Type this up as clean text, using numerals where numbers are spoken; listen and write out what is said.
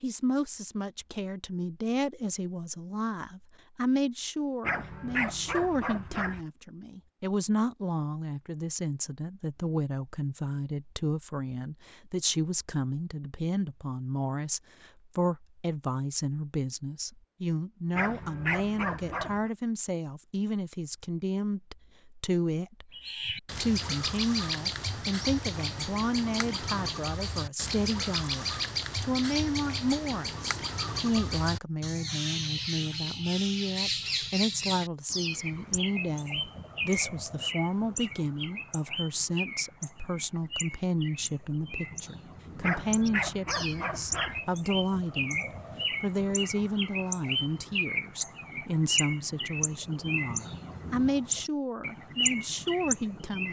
He's most as much care to me dead as he was alive. I made sure he'd turn after me." It was not long after this incident that the widow confided to a friend that she was coming to depend upon Morris for advice in her business. "You know a man will get tired of himself, even if he's condemned to it, to continue and think of that blonde-netted typewriter for a steady diet. To a man like Morris, he ain't like a married man with me about money yet, and it's liable to seize him any day." This was the formal beginning of her sense of personal companionship in the picture. Companionship, yes, of delighting, for there is even delight in tears in some situations in life. "I made sure he'd come